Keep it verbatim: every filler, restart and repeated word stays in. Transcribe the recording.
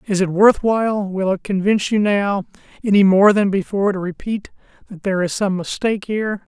Is it worthwhile? Will it convince you now any more than before to repeat that there is some mistake here?